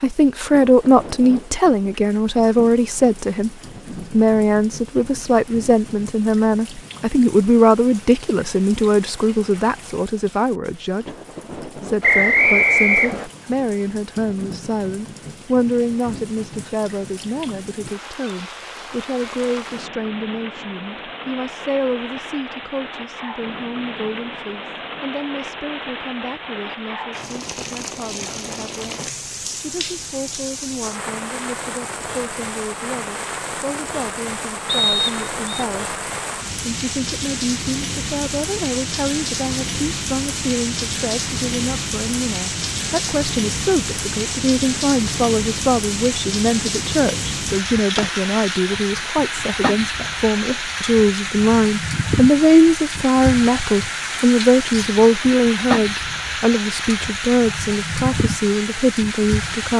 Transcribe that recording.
I think Fred ought not to need telling again what I have already said to him, Mary answered with a slight resentment in her manner. I think it would be rather ridiculous in me to urge scruples of that sort as if I were a judge, said Fred quite simply. Mary in her turn was silent, wondering not at Mr. Fairbrother's manner but at his tone, which had a grave restrained emotion in it. You must sail over the sea to Colchis and bring home the golden fleece, and then my spirit will come back with it, and I shall sleep as I promised and have rest. She took his forepaws in one hand and lifted up the forefinger with the other, while the dog into the stars and looked embarrassed. Since you think it may be you, Mr. Fairbrother, I will tell you that I have too strong a feeling for Fred to give him up for anyone else. That question is so difficult that he is inclined to follow his father's wishes and enter the church, though you know better than I do that he was quite set against that formula, jewels of the line, and the veins of fire and metal, and the virtues of all healing herbs, and of the speech of birds, and of prophecy, and of hidden things to come.